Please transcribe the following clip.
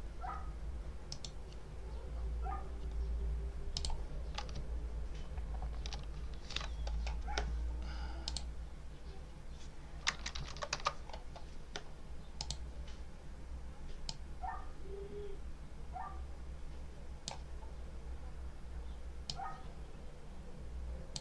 (no speech)